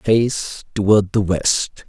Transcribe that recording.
face toward the west.